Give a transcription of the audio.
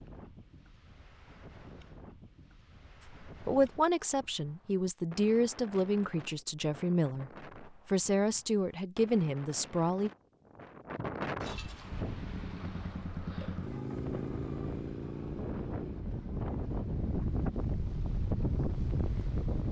But with one exception, he was the dearest of living creatures to Geoffrey Miller, for Sarah Stewart had given him the sprawly